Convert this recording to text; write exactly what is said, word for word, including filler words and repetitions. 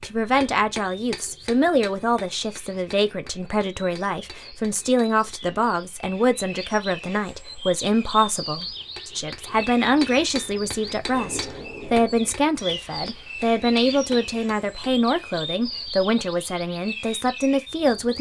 To prevent agile youths, familiar with all the shifts of a vagrant and predatory life, from stealing off to the bogs and woods under cover of the night was impossible. Ships had been ungraciously received at rest. They had been scantily fed. They had been able to obtain neither pay nor clothing. Though winter was setting in, they slept in the fields with